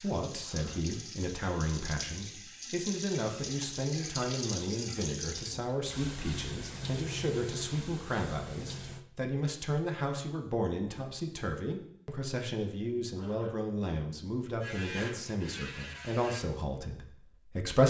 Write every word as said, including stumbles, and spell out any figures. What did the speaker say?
"What," said he, in a towering passion, "isn't it enough that you spend your time and money in vinegar to sour sweet peaches, and of sugar to sweeten crab apples, that you must turn the house you were born in topsy-turvy?" A procession of ewes and well-grown lambs moved up in a dense semicircle, and also halted, expressing